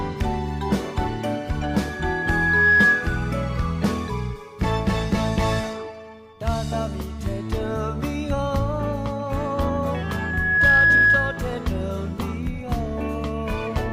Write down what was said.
(no speech)